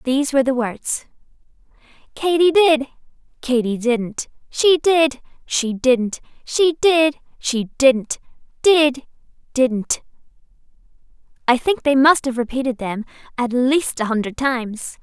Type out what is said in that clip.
These were the words. Katie did. Katie didn't. She did. She didn't. She did. She didn't. Did. Didn't. I think they must have repeated them at least 100 times.